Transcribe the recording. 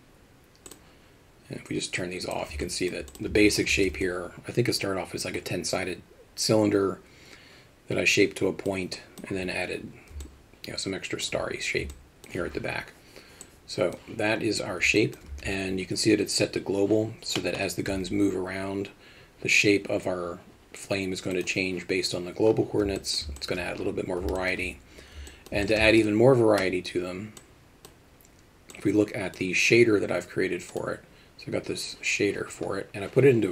And if we just turn these off, you can see that the basic shape here, I think it started off as like a 10-sided cylinder that I shaped to a point and then added, you know, some extra starry shape here at the back. So that is our shape, and you can see that it's set to global so that as the guns move around, the shape of our flame is going to change based on the global coordinates. It's going to add a little bit more variety. And to add even more variety to them, if we look at the shader that I've created for it, so I've got this shader for it, and I put it into